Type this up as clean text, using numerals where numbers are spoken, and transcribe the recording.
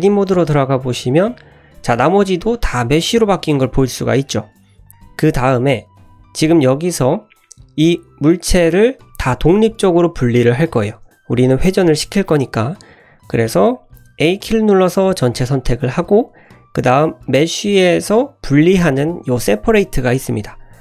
확인 모드로 들어가 보시면 자, 나머지도 다 메쉬로 바뀐 걸 볼 수가 있죠. 그 다음에 지금 여기서 이 물체를 다 독립적으로 분리를 할 거예요. 우리는 회전을 시킬 거니까. 그래서 A키를 눌러서 전체 선택을 하고 그 다음 메쉬에서 분리하는 요 세퍼레이트가 있습니다.